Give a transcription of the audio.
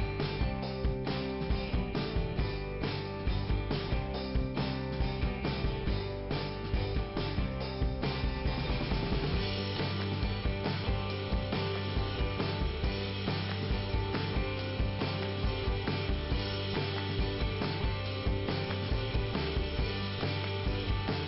(no speech)